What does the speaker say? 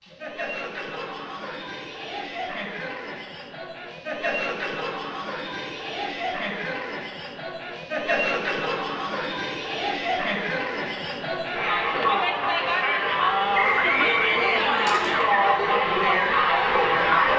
(no speech)